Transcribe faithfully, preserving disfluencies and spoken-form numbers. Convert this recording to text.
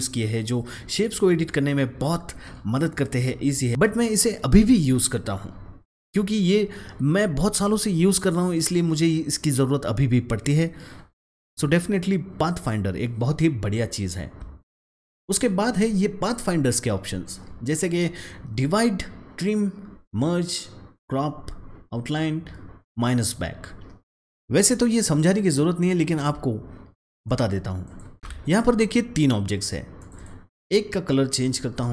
किए हैं जो शेप्स को एडिट करने में बहुत मदद करते हैं, इजी है। बट मैं इसे अभी भी यूज़ करता हूँ क्योंकि ये मैं बहुत सालों से यूज़ कर रहा हूँ, इसलिए मुझे इसकी ज़रूरत अभी भी पड़ती है। सो डेफिनेटली पाथफाइंडर एक बहुत ही बढ़िया चीज़ है। उसके बाद है ये पाथफाइंडर्स के ऑप्शंस, जैसे कि डिवाइड, ट्रिम, मर्ज, क्रॉप, आउटलाइन, माइनस बैक। वैसे तो ये समझाने की ज़रूरत नहीं है, लेकिन आपको बता देता हूँ। यहाँ पर देखिए तीन ऑब्जेक्ट्स है। एक का कलर चेंज करता हूँ,